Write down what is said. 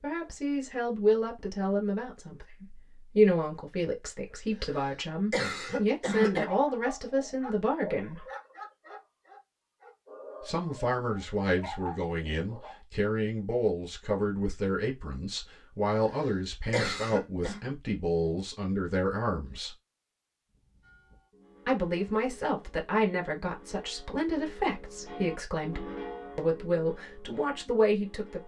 Perhaps he's held Will up to tell him about something. You know Uncle Felix thinks heaps of our chum. Yes, and all the rest of us in the bargain. Some farmers' wives were going in, carrying bowls covered with their aprons, while others passed out with empty bowls under their arms. I believe myself that I never got such splendid effects, he exclaimed with Will, to watch the way he took the